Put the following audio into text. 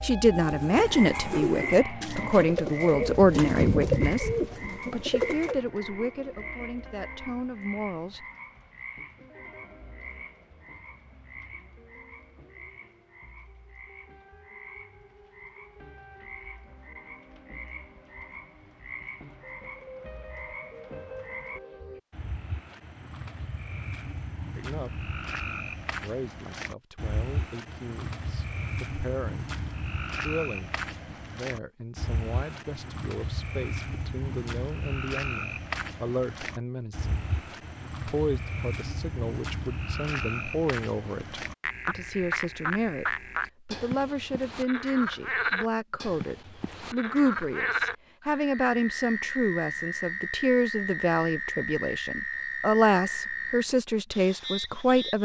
She did not imagine it to be wicked, according to the world's ordinary wickedness, but she feared that it was wicked according to that tone of morals up. Raised myself to my own 18 weeks, preparing, drilling, there in some wide vestibule of space between the known and the unknown, alert and menacing, poised for the signal which would send them pouring over it. To see her sister married, but the lover should have been dingy, black-coated, lugubrious, having about him some true essence of the tears of the valley of tribulation. Alas, her sister's taste was quite of